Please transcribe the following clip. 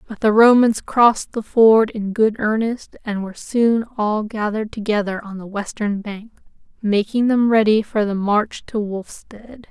But the Romans crossed the ford in good earnest and were soon all gathered together on the western bank, making them ready for the march to Wulfstead.